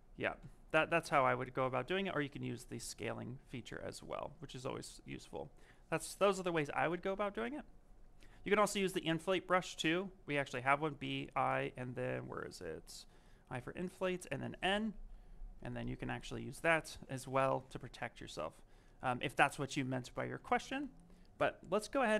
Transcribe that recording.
Yeah, that's how I would go about doing it, or you can use the scaling feature as well, which is always useful. Those are the ways I would go about doing it. You can also use the inflate brush too. We actually have one, B-I, and then where is it? I for inflate, and then N, and then you can actually use that as well to protect yourself, if that's what you meant by your question. But let's go ahead